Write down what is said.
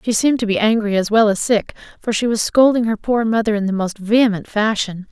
She seemed to be angry as well as sick, for she was scolding her poor mother in the most vehement fashion.